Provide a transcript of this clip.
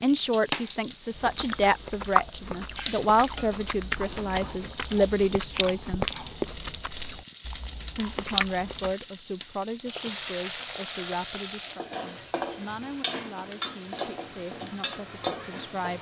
In short, he sinks to such a depth of wretchedness that while servitude brutalizes, liberty destroys him. Since upon record of so prodigious a growth or so rapid a destruction, the manner in which the latter change takes place is not difficult to describe.